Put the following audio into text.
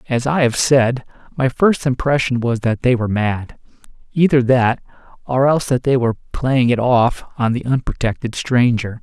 As I have said, my first impression was that they were mad. Either that, or else that they were playing it off on the unprotected stranger.